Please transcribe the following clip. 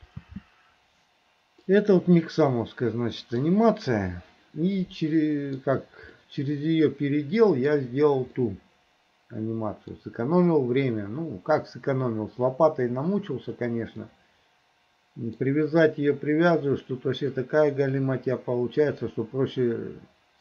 Это вот миксамовская, значит, анимация. И через ее передел я сделал ту анимацию. Сэкономил время. Ну, как сэкономил? С лопатой намучился, конечно. Привязать ее привязываю, что то есть такая галиматья получается, что проще